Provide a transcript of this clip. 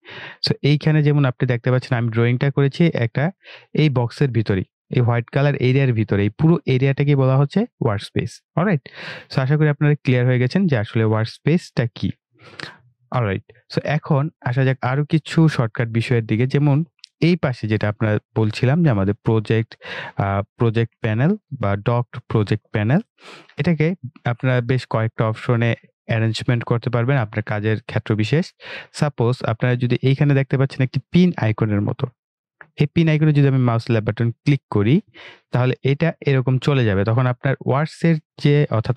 So এইখানে যেমন আপনি দেখতে পাচ্ছেন আমি ড্রয়িংটা করেছি একটা এই বক্সের ভিতরেই, এই হোয়াইট কালার এরিয়ার ভিতরে, এই পুরো এরিয়াটাকে বলা হচ্ছে ওয়ার্কস্পেস। অলরাইট, সো আশা করি আপনারা ক্লিয়ার হয়ে গেছেন যে আসলে ওয়ার্কস্পেসটা কি। অলরাইট, সো এখন আসা যাক আরো কিছু শর্টকাট বিষয়ের দিকে। যেমন এই পাশে যেটা আপনারা বলছিলাম যে আমাদের প্রজেক্ট প্যানেল বা ডকড প্রজেক্ট প্যানেল, এটাকে আপনারা বেশ কয়েকটা অপশনে অ্যারেঞ্জমেন্ট করতে পারবেন আপনার কাজের ক্ষেত্র বিশেষ। সাপোজ আপনারা যদি এইখানে দেখতে পাচ্ছেন একটি পিন আইকনের মতো, এই পিন আইকনে যদি আমি মাউস লেফট বাটন ক্লিক করি তাহলে এটা এরকম চলে যাবে। তখন আপনার ওয়ার্ডসের যে অর্থাৎ